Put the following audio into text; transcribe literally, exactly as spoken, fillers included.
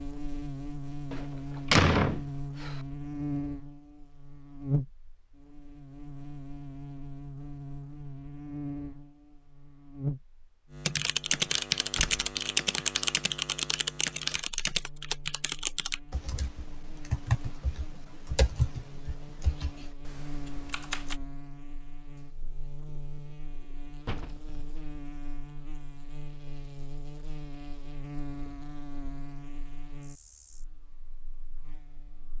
(no speech)